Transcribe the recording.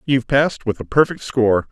You've passed with a perfect score.